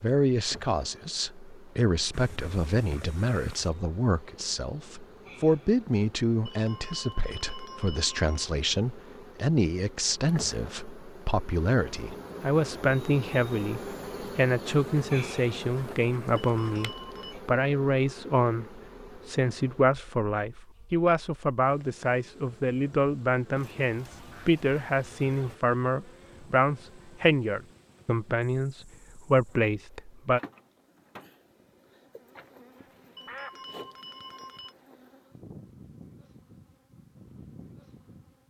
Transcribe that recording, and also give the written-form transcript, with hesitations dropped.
various causes, irrespective of any demerits of the work itself, forbid me to anticipate for this translation any extensive popularity. I was panting heavily, and a choking sensation came upon me, but I raced on, since it was for life. He was of about the size of the little bantam hens Peter had seen in Farmer Brown's henyard. Companions were placed, but